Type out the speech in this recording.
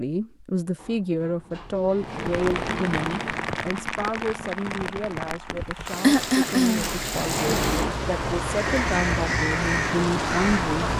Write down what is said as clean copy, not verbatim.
Was the figure of a tall, veiled woman, and Spargo suddenly realized what a sharp scrutiny of his pulses that the second time that day made him wondering